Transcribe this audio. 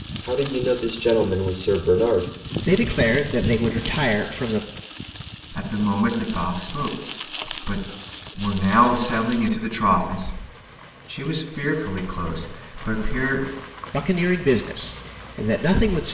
How did you know this gentleman was Sir Bernard? They declared that they would retire from the... At the moment that Bob spoke, but were now settling into the office. She was fearfully close, but appeared buccaneering business, and that nothing would